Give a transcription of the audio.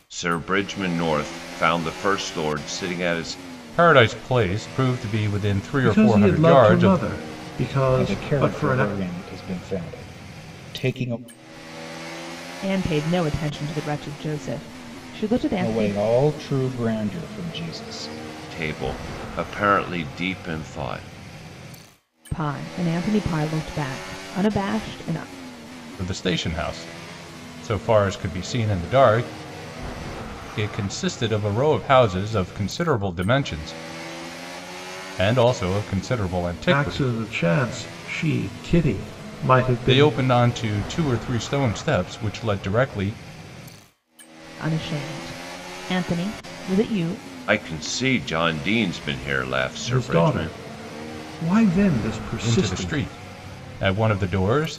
Sir Bridgman North found the First Lord sitting at his... Paradise Place proved to be within 300 or 400 yards of... Because but for an has been founded. Anne paid no attention to the wretched Joseph. She looked at Anthony. Away all true grandeur from Jesus. Table, apparently deep in thought. Pye and Anthony Pye looked back, unabashed and up. For the station house. So far as could be seen in the dark, it consisted of a row of houses of considerable dimensions, and also of considerable antiquity. Axes of chance, she, Kitty, might have been... They opened onto 2 or 3 stone steps, which led directly... Unashamed. Anthony, was it you? I can see John Dean's been here, laughed Sir Bridgman. Why then this persistence? Into the street. At one of the doors,